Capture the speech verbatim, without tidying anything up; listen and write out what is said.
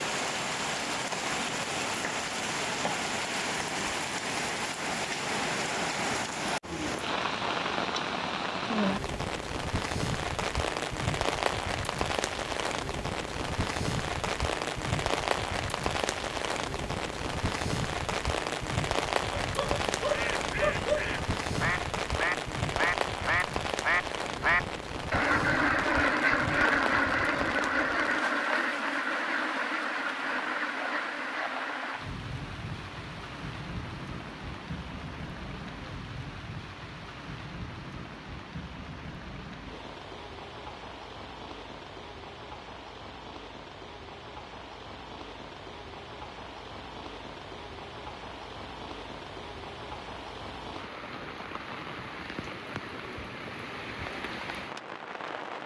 (no speech)